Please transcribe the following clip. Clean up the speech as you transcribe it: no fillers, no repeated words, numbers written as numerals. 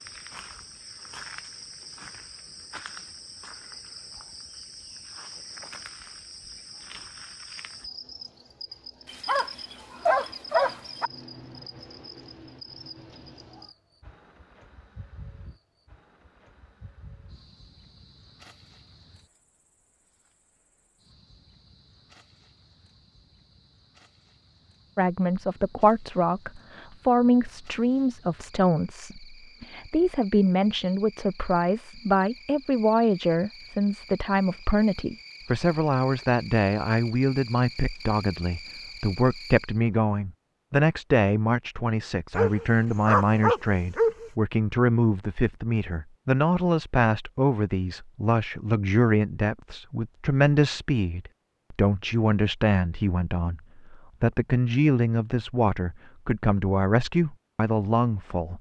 Fragments of the quartz rock forming streams of stones. These have been mentioned with surprise by every voyager since the time of Pernety. For several hours that day I wielded my pick doggedly. The work kept me going. The next day, March 26, I returned to my miner's trade, working to remove the 5th meter. The Nautilus passed over these lush, luxuriant depths with tremendous speed. "Don't you understand," he went on, "that the congealing of this water could come to our rescue by the lungful?